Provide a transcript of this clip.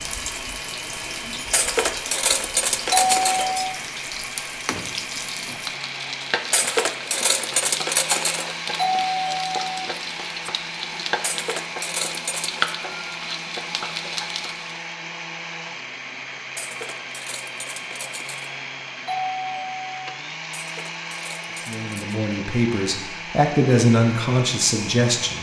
The morning papers acted as an unconscious suggestion